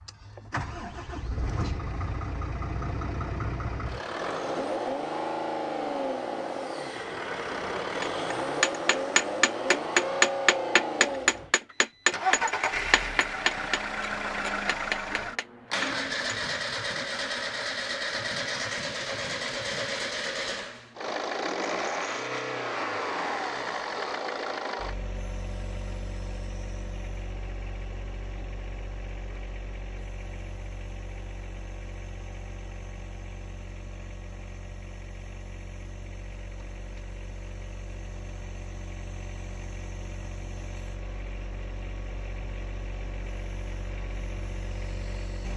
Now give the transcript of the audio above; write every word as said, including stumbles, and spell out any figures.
(no speech)